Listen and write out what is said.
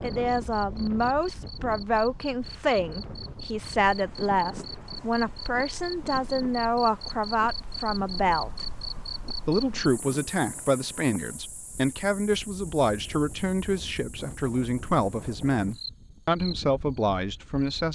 "It is a most provoking thing," he said at last, "when a person doesn't know a cravat from a belt." The little troop was attacked by the Spaniards, and Cavendish was obliged to return to his ships after losing 12 of his men. He found himself obliged, from necessity,